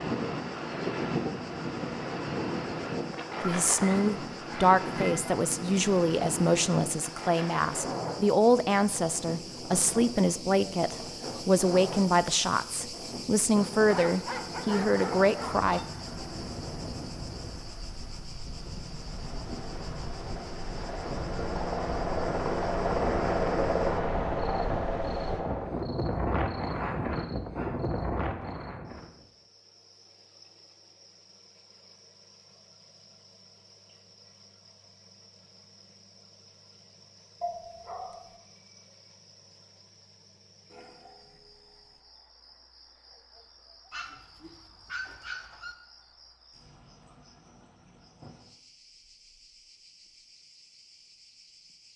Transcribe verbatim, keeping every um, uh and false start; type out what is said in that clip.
His smooth, dark face that was usually as motionless as a clay mask. The old ancestor, asleep in his blanket, was awakened by the shots. Listening further, he heard a great cry.